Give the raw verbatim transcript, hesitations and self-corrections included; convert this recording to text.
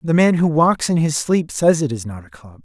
The man who walks in his sleep says it is not a club.